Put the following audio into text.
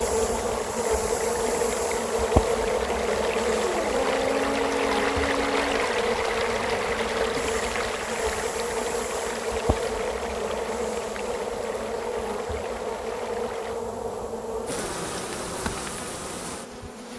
(no speech)